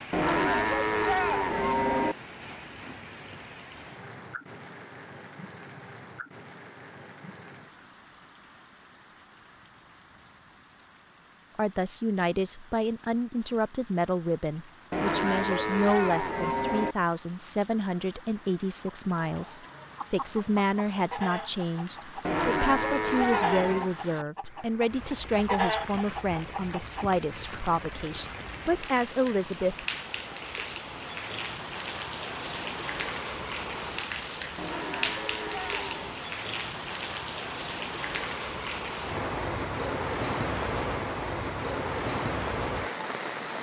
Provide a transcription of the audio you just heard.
are thus united by an uninterrupted metal ribbon, which measures no less than 3,786 miles. Fix's manner had not changed, but Passepartout was very reserved and ready to strangle his former friend on the slightest provocation. But as Elizabeth